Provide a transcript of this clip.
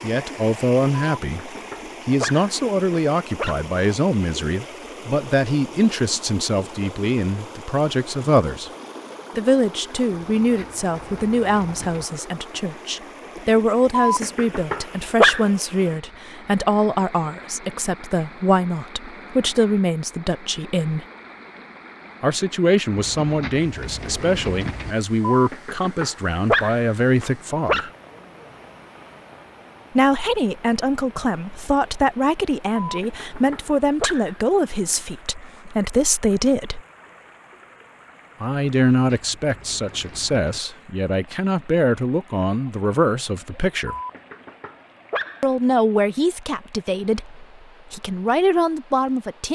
Yet, although unhappy, he is not so utterly occupied by his own misery, but that he interests himself deeply in the projects of others. The village, too, renewed itself with the new almshouses and a church. There were old houses rebuilt and fresh ones reared, and all are ours, except the Why Not, which still remains the Duchy Inn. Our situation was somewhat dangerous, especially as we were compassed round by a very thick fog. Now Henny and Uncle Clem thought that Raggedy Andy meant for them to let go of his feet, and this they did. I dare not expect such success, yet I cannot bear to look on the reverse of the picture. We'll know where he's captivated. He can write it on the bottom of a tin